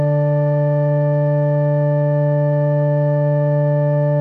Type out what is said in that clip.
(no speech)